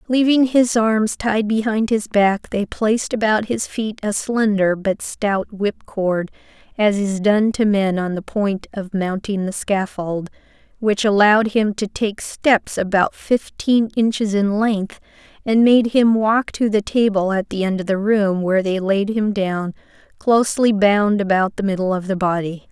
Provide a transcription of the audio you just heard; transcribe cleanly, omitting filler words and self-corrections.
Leaving his arms tied behind his back, they placed about his feet a slender but stout whipcord, as is done to men on the point of mounting the scaffold, which allowed him to take steps about 15 inches in length, and made him walk to the table at the end of the room, where they laid him down, closely bound about the middle of the body.